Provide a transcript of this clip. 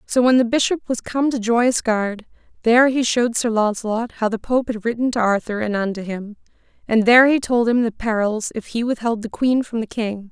So when the bishop was come to Joyous Gard, there he showed Sir Launcelot how the Pope had written to Arthur and unto him, and there he told him the perils if he withheld the queen from the king.